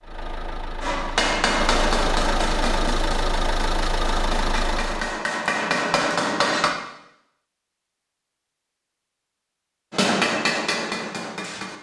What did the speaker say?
(no speech)